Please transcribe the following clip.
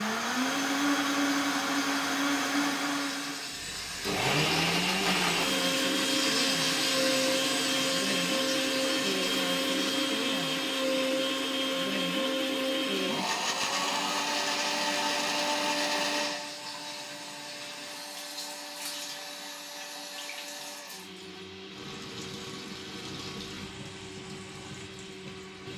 (no speech)